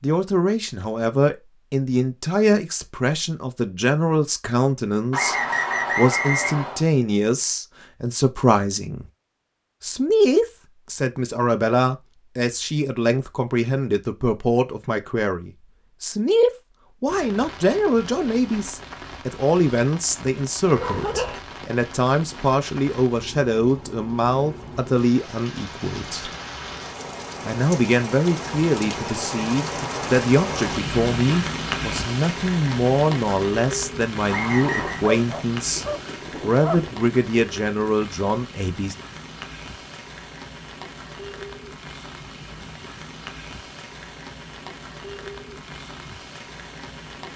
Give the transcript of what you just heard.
The alteration, however, in the entire expression of the general's countenance was instantaneous and surprising. "Smith," said Miss Arabella, as she at length comprehended the purport of my query. "Smith? Why not General John Napies?" At all events, they encircled, and at times partially overshadowed a mouth utterly unequalled. I now began very clearly to perceive that the object before me was nothing more nor less than my new acquaintance, Brevet Brigadier General John Napies.